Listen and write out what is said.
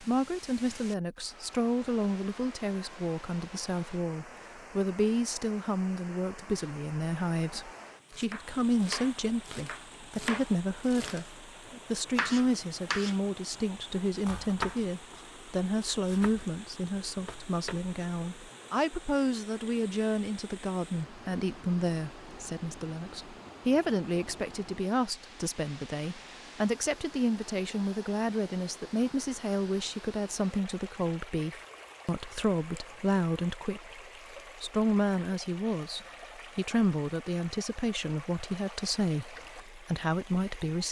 Margaret and Mr. Lennox strolled along the little terraced walk under the south wall, where the bees still hummed and worked busily in their hives. She had come in so gently that he had never heard her. The street noises had been more distinct to his inattentive ear than her slow movements in her soft muslin gown. "I propose that we adjourn into the garden and eat them there," said Mr. Lennox. He evidently expected to be asked to spend the day, and accepted the invitation with a glad readiness that made Mrs. Hale wish she could add something to the cold beef. Heart throbbed loud and quick. Strong man as he was, he trembled at the anticipation of what he had to say, and how it might be received.